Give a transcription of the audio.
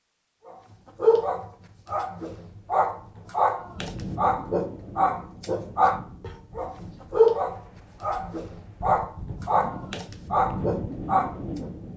(no speech)